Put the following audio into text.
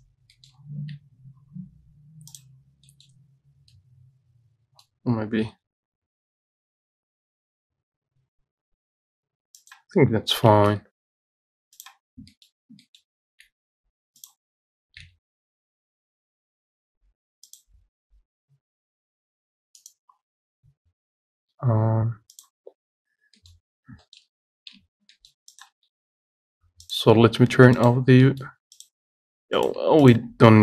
Or maybe I think that's fine. So let me turn off the... Oh, we don't